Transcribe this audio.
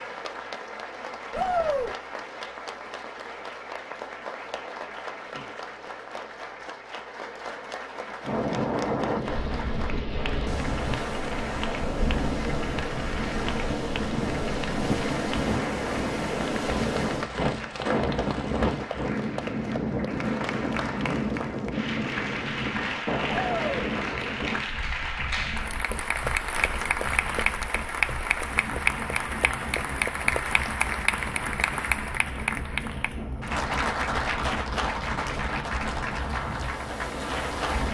(no speech)